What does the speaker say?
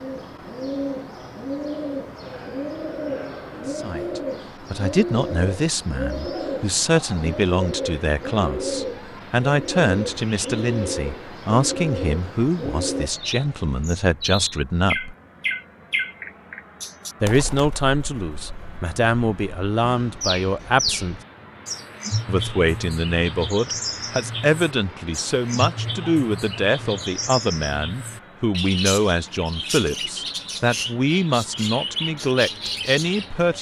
sight. But I did not know this man, who certainly belonged to their class, and I turned to Mr. Lindsay, asking him who was this gentleman that had just ridden up. There is no time to lose. Madame will be alarmed by your absence. Thwaite in the neighborhood has evidently so much to do with the death of the other man, whom we know as John Phillips, that we must not neglect any pertinent